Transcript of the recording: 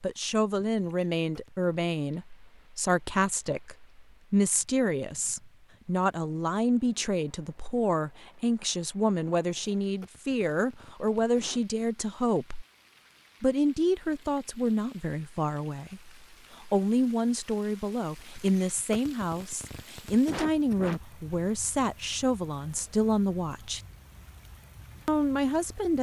but Chauvelin remained urbane, sarcastic, mysterious. Not a line betrayed to the poor, anxious woman whether she need fear or whether she dared to hope. But indeed her thoughts were not very far away. Only one story below, in this same house, in the dining room where sat Chauvelin still on the watch. My husband